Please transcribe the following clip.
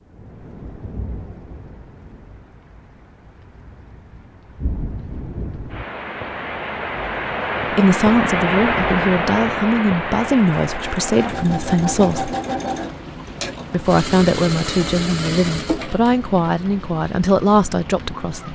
In the silence of the room, I could hear a dull humming and buzzing noise which proceeded from the same source. Before I found out where my two gentlemen were living, but I inquired and inquired until at last I dropped across them.